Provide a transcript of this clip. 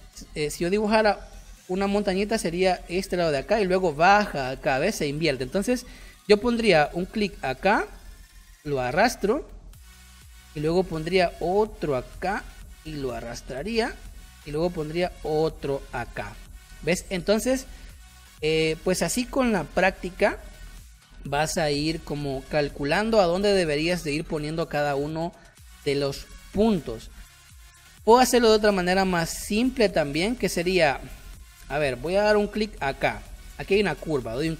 si yo dibujara una montañita sería este lado de acá y luego baja acá, ¿ves? Se invierte. Entonces yo pondría un clic acá, lo arrastro y luego pondría otro acá y lo arrastraría y luego pondría otro acá, ¿ves? Entonces pues así con la práctica vas a ir como calculando a dónde deberías de ir poniendo cada uno de los puntos. Puedo hacerlo de otra manera más simple también, que sería, a ver, voy a dar un clic acá. Aquí hay una curva, doy un